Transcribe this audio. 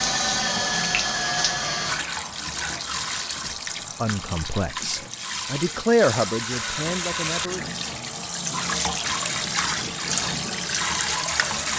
Uncomplex. I declare, Hubbard, you're tanned like an apparition.